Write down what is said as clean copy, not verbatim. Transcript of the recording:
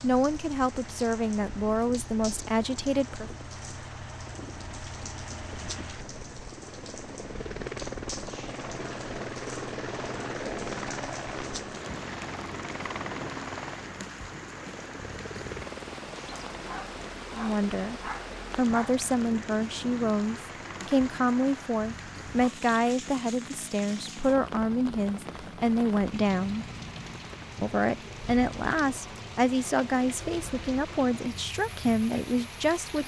No one could help observing that Laura was the most agitated person. Wonder. Her mother summoned her. She rose, came calmly forth, met Guy at the head of the stairs, put her arm in his, and they went down. Over it, and at last, as he saw Guy's face looking upwards, it struck him that it was just what